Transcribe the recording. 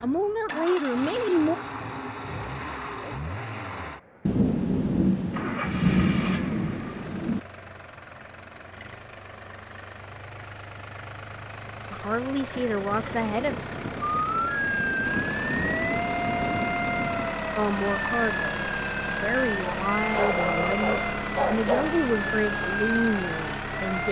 A moment later, many more... hardly see the rocks ahead of me. More cargo. Very wide and the jungle was very gloomy and